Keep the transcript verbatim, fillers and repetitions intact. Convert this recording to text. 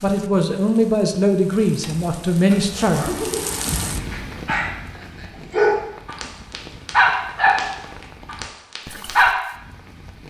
but it was only by slow degrees and after many struggles.